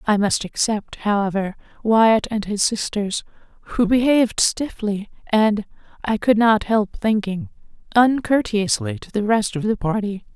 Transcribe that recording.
I must except, however, Wyatt and his sisters, who behaved stiffly, and, I could not help thinking, uncourteously to the rest of the party.